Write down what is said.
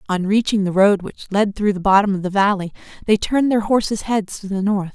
On reaching the road which led through the bottom of the valley, they turned their horses' heads to the north.